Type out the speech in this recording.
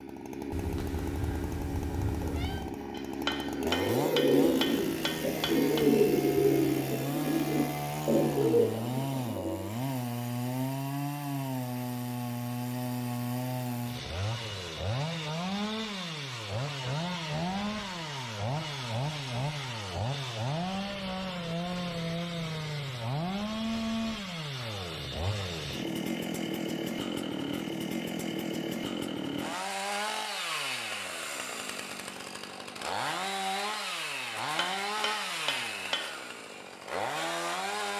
(no speech)